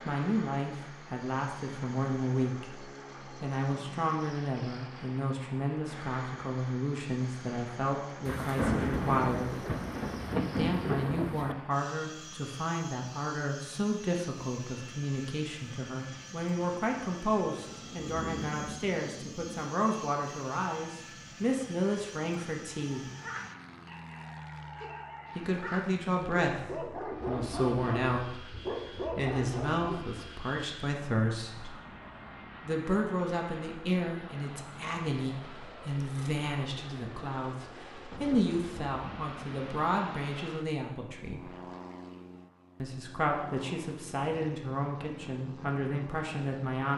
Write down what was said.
My new life had lasted for more than a week, and I was stronger than ever in those tremendous practical revolutions that I felt the crisis required. It damped my newborn ardor to find that ardor so difficult of communication to her. When we were quite composed, and Dora had gone upstairs to put some rose water to her eyes, Miss Millis rang for tea. He could hardly draw breath, he was so worn out, and his mouth was parched by thirst. The bird rose up in the air in its agony and vanished into the clouds, and the youth fell onto the broad branches of the apple tree. Mrs. Krupp, that she subsided into her own kitchen under the impression that my aunt